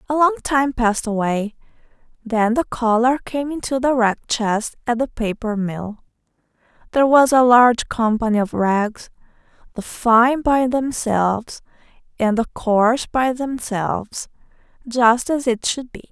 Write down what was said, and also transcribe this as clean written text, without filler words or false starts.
A long time passed away. Then the caller came into the rag chest at the paper mill. There was a large company of rags, the fine by themselves and the coarse by themselves, just as it should be.